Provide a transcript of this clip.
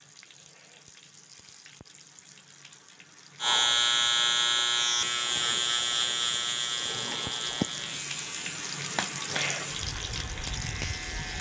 (no speech)